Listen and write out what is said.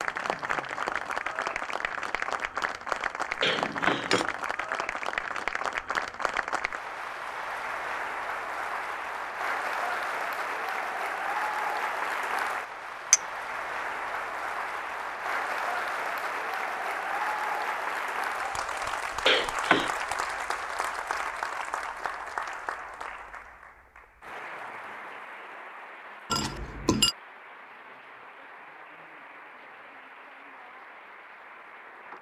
(no speech)